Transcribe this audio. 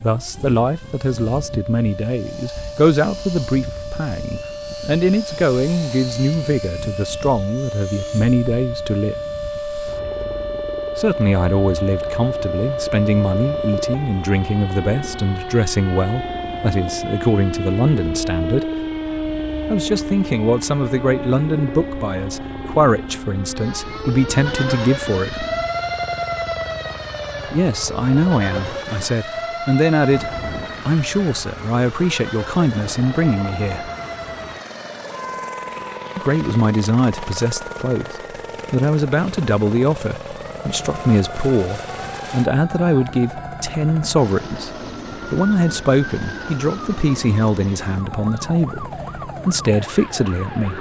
Thus the life that has lasted many days goes out with a brief pang, and in its going gives new vigour to the strong that have yet many days to live. Certainly I had always lived comfortably, spending money, eating and drinking of the best, and dressing well, that is, according to the London standard. I was just thinking what some of the great London book buyers, Quaritch for instance, would be tempted to give for it. "Yes, I know I am," I said, and then added, "I'm sure, sir, I appreciate your kindness in bringing me here." Great was my desire to possess the clothes, that I was about to double the offer, which struck me as poor, and add that I would give 10 sovereigns. But when I had spoken, he dropped the piece he held in his hand upon the table, and stared fixedly at me